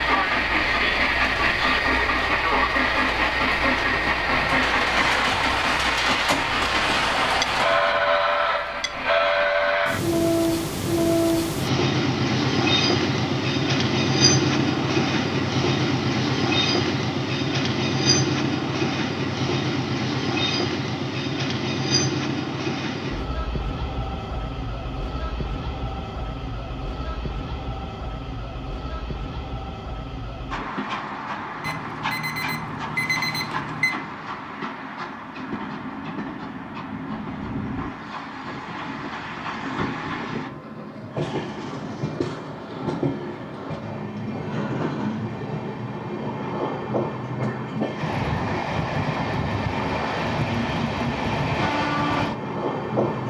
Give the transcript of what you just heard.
(no speech)